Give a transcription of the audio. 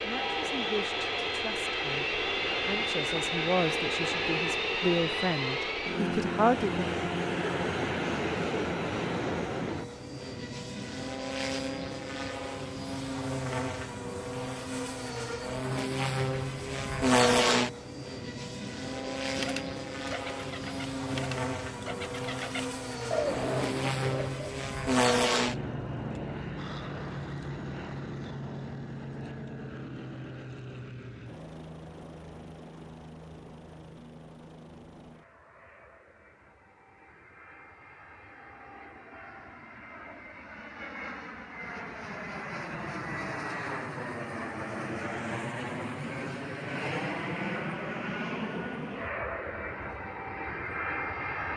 Much as he wished to trust her, anxious as he was that she should be his real friend, he could hardly